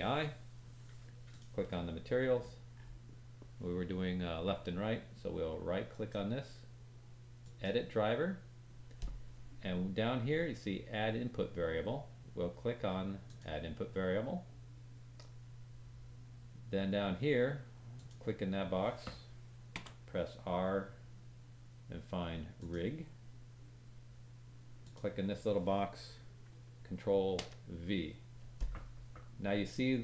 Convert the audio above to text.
AI. Click on the materials. We were doing left and right, so we'll right click on this, edit driver, and down here you see add input variable. We'll click on add input variable. Then down here, click in that box, press R and find rig. Click in this little box, Control V. Now you see